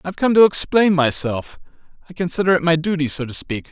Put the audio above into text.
I've come to explain myself. I consider it my duty, so to speak.